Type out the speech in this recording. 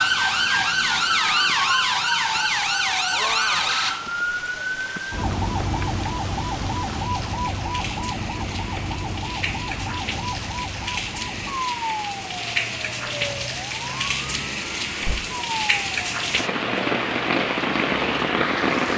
(no speech)